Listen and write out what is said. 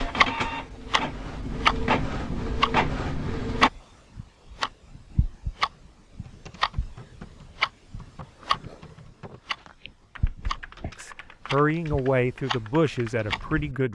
hurrying away through the bushes at a pretty good